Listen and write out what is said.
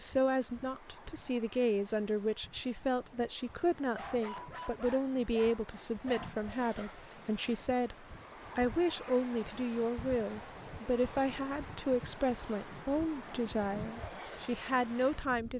so as not to see the gaze under which she felt that she could not think but would only be able to submit from habit, and she said, "I wish only to do your will, but if I had to express my own desire..." She had no time to